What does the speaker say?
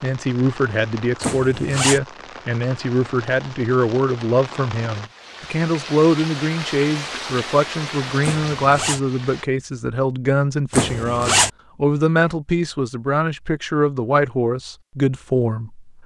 Nancy Rufford had to be exported to India, and Nancy Rufford had to hear a word of love from him. The candles glowed in the green shades, the reflections were green in the glasses of the bookcases that held guns and fishing rods. Over the mantelpiece was the brownish picture of the white horse, Good Form.